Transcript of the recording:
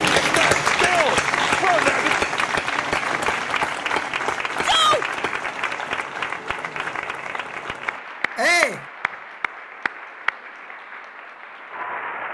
Still! Well, Hey!